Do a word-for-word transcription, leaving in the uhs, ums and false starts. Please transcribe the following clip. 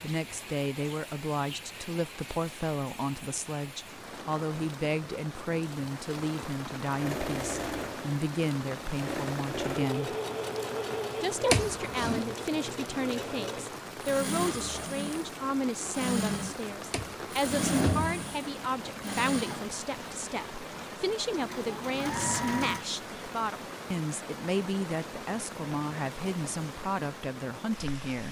The next day they were obliged to lift the poor fellow onto the sledge, although he begged and prayed them to leave him to die in peace and begin their painful march again. Just as Mister Allen had finished returning thanks, there arose a strange, ominous sound on the stairs, as of some hard, heavy object bounding from step to step, finishing up with a grand smash at the bottom. It may be that the Esquimaux have hidden some product of their hunting here.